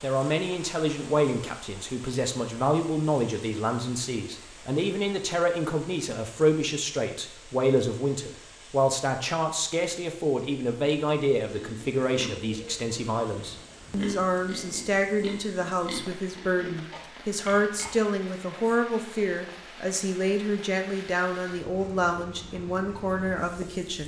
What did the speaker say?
There are many intelligent whaling captains who possess much valuable knowledge of these lands and seas, and even in the terra incognita of Frobisher's Straits, whalers have wintered, whilst our charts scarcely afford even a vague idea of the configuration of these extensive islands. His arms and staggered into the house with his burden, his heart stilling with a horrible fear as he laid her gently down on the old lounge in one corner of the kitchen.